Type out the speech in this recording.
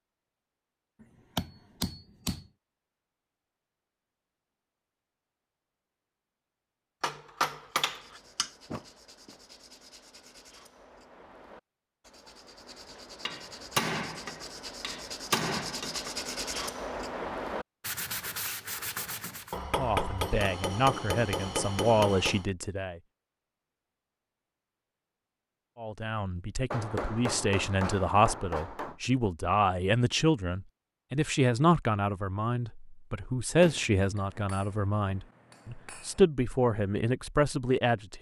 Off and bang and knock her head against some wall as she did today. Fall down, be taken to the police station and to the hospital. She will die, and the children. And if she has not gone out of her mind, but who says she has not gone out of her mind, stood before him inexpressibly agitated.